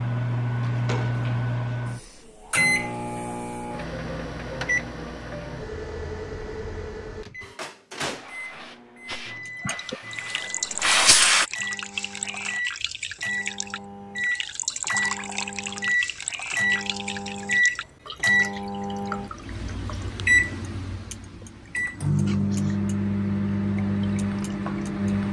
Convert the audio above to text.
(no speech)